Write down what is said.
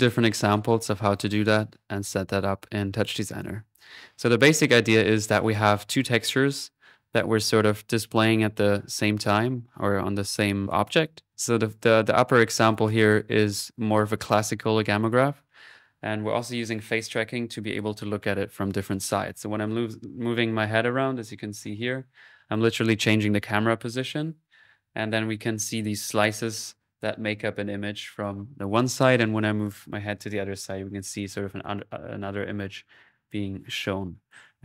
different examples of how to do that and set that up in Touch Designer. So the basic idea is that we have two textures that we're sort of displaying at the same time or on the same object. So the upper example here is more of a classical gamma graph. And we're also using face tracking to be able to look at it from different sides. So when I'm moving my head around, as you can see here, I'm literally changing the camera position. And then we can see these slices that make up an image from the one side. And when I move my head to the other side, we can see sort of another image being shown.